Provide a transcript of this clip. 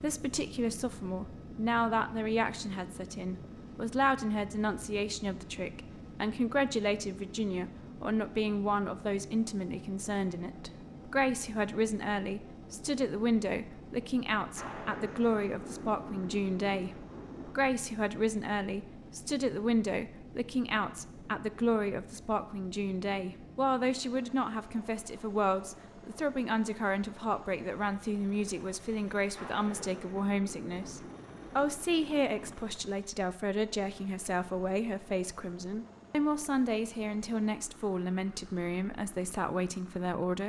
This particular sophomore, now that the reaction had set in, was loud in her denunciation of the trick and congratulated Virginia on not being one of those intimately concerned in it. Grace, who had risen early, stood at the window looking out at the glory of the sparkling June day. Grace, who had risen early, stood at the window looking out at the glory of the sparkling June day. While, though she would not have confessed it for worlds, the throbbing undercurrent of heartbreak that ran through the music was filling Grace with unmistakable homesickness. "Oh, see here," expostulated Elfreda, jerking herself away, her face crimson. "No more Sundays here until next fall," lamented Miriam, as they sat waiting for their order.